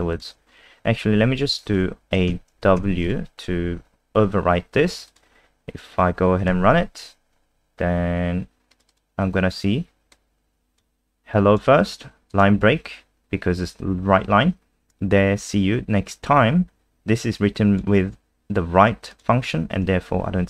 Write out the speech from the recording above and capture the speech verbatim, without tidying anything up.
afterwards. Actually, let me just do a W to overwrite this. If I go ahead and run it, then I'm gonna see hello first, line break, because it's the right line. There, see you next time. This is written with the right function, and therefore I don't